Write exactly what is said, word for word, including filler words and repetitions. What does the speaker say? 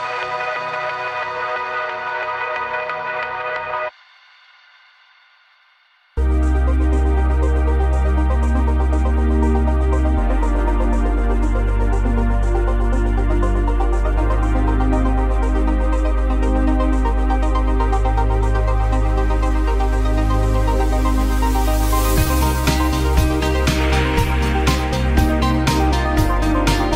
(no speech)